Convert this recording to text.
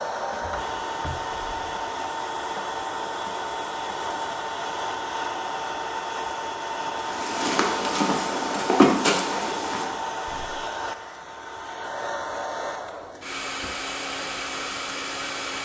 (no speech)